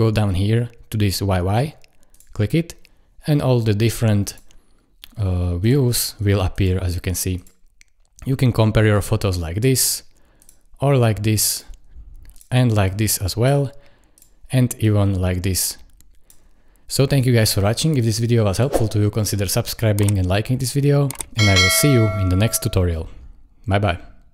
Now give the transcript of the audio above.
go down here to this YY, click it, and all the different views will appear, as you can see. You can compare your photos like this, or like this, and like this as well, and even like this. So thank you guys for watching. If this video was helpful to you, consider subscribing and liking this video, and I will see you in the next tutorial. Bye bye.